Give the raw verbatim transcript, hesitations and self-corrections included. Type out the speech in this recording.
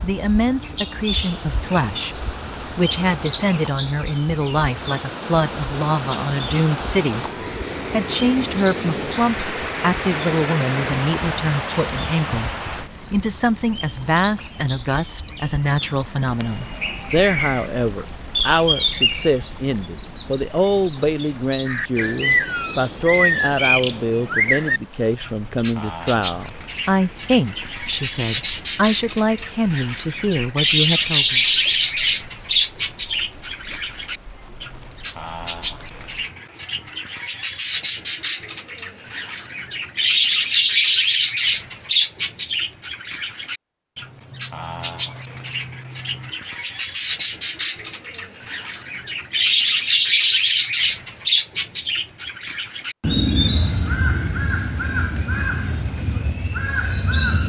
The immense accretion of flesh, which had descended on her in middle life like a flood of lava on a doomed city, had changed her from a plump, active little woman with a neatly turned foot and ankle into something as vast and august as a natural phenomenon. There, however, our success ended, for the Old Bailey grand jury, by throwing out our bill, prevented the case from coming to trial. "I think," she said, "I should like Henry to hear what you have told me."